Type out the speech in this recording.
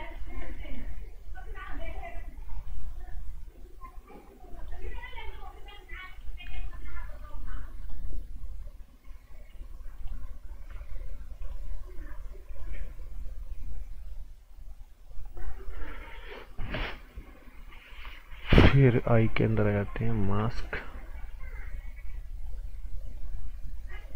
फिर आई के अंदर आ जाते हैं मास्क।